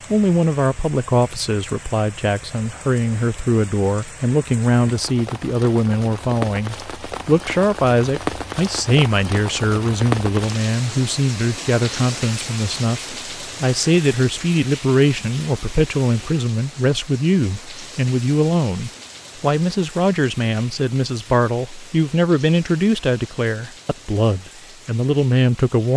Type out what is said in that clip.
"Only one of our public offices," replied Jackson, hurrying her through a door, and looking round to see that the other women were following. "Look sharp, Isaac." "I say, my dear sir," resumed the little man, who seemed to gather confidence from the snuff, "I say that her speedy liberation, or perpetual imprisonment, rests with you, and with you alone." "Why, Mrs. Rogers, ma'am," said Mrs. Bartle, "you've never been introduced, I declare." "Hot blood!" and the little man took a warm